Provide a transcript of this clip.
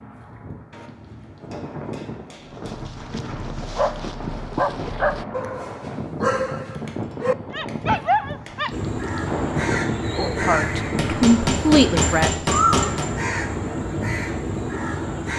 Completely, Brett.